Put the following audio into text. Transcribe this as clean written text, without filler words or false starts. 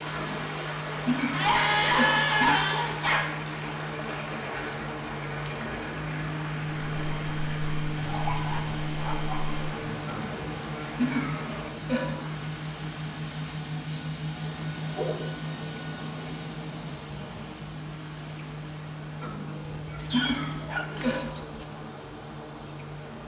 (no speech)